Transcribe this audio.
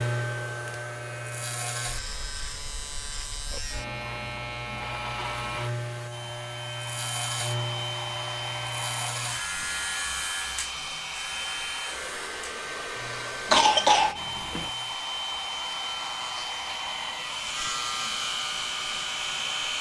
(no speech)